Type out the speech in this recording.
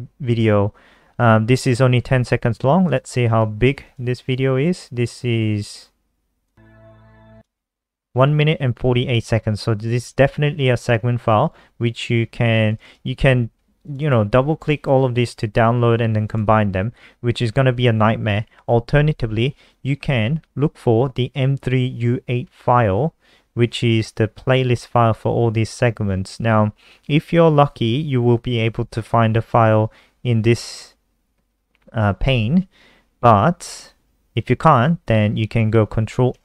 video. This is only 10 seconds long. Let's see how big this video is. This is 1 minute and 48 seconds. So this is definitely a segment file which you can double click all of this to download and then combine them, which is going to be a nightmare. Alternatively, you can look for the M3U8 file, which is the playlist file for all these segments. Now, if you're lucky, you will be able to find a file in this pane, but if you can't, then you can go Control